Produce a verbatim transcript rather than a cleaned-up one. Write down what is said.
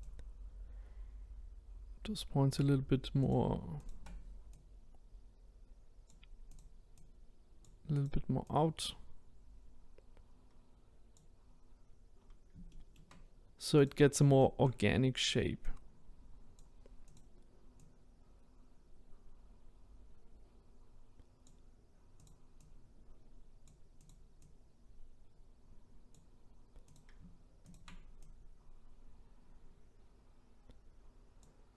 Those points a little bit more, a little bit more out. So it gets a more organic shape.